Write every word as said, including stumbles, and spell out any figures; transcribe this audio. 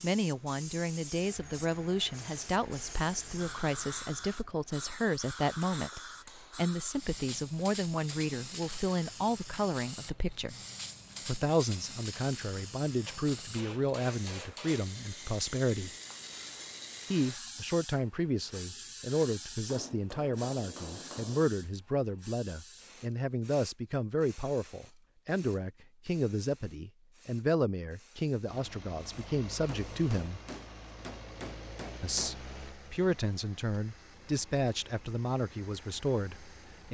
Many a one during the days of the Revolution has doubtless passed through a crisis as difficult as hers at that moment, and the sympathies of more than one reader will fill in all the coloring of the picture. For thousands, on the contrary, bondage proved to be a real avenue to freedom and prosperity. He, a short time previously, in order to possess the entire monarchy, had murdered his brother Bleda, and having thus become very powerful, Andorach, king of the Zepidi, and Velamir, king of the Ostrogoths, became subject to him. Puritans, in turn, dispatched after the monarchy was restored.